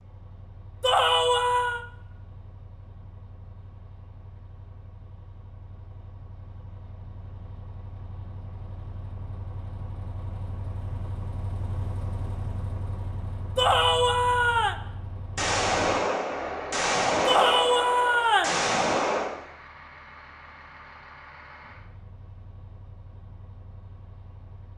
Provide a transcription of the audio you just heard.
Boa! Boa! Boa!